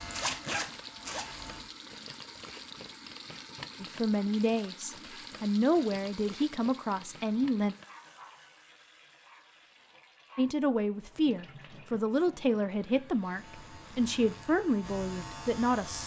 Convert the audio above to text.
for many days, and nowhere did he come across any linen. Fainted away with fear, for the little tailor had hit the mark, and she had firmly believed that not a